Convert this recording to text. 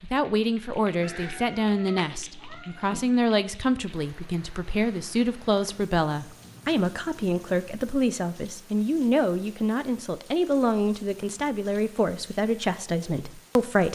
Without waiting for orders, they sat down in the nest, and crossing their legs comfortably, began to prepare the suit of clothes for Bella. I am a copying clerk at the police office, and you know you cannot insult any belonging to the constabulary force without a chastisement. Oh, fright,